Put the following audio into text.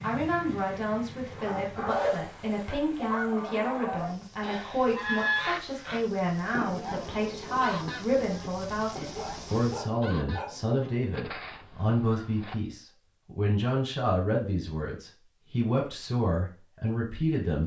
I remember I danced with Philip the butler in a pink gown with yellow ribbons, and a coif not such as they wear now, but plaited high with ribbons all about it. Roared Solomon, son of David, on both be peace. When Janshah read these words, he wept sore and repeated them